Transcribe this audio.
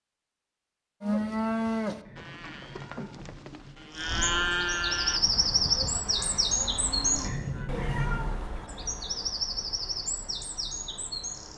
(no speech)